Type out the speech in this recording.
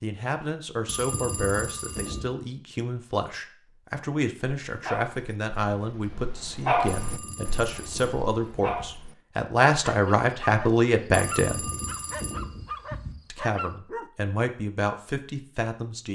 The inhabitants are so barbarous that they still eat human flesh. After we had finished our traffic in that island, we put to sea again and touched at several other ports. At last I arrived happily at Baghdad. Cavern, and might be about 50 fathoms deep.